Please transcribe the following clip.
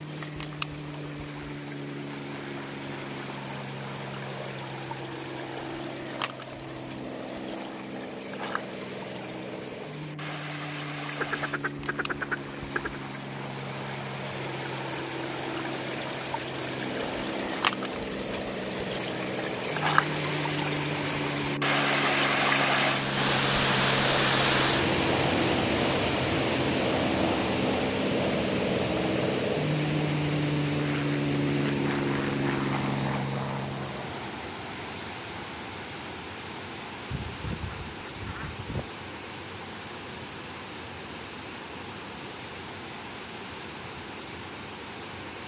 (no speech)